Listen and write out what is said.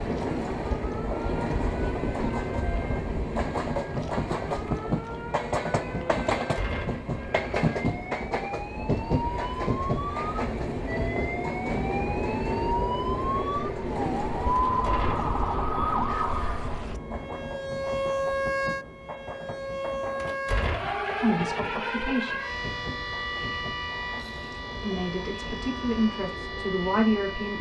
Hours of occupation made it its particular interest to the wide European